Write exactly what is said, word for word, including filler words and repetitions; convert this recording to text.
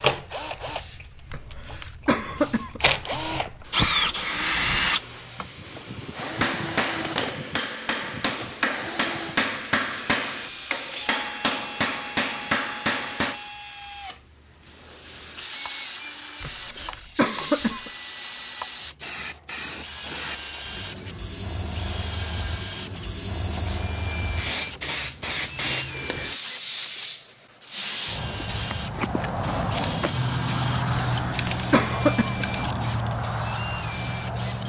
(no speech)